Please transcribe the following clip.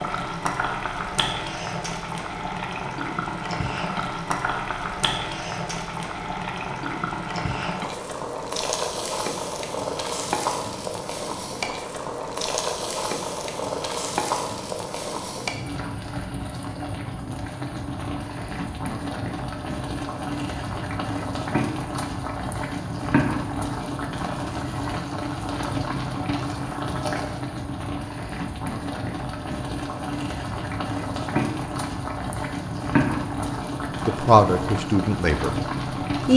The product of student labor.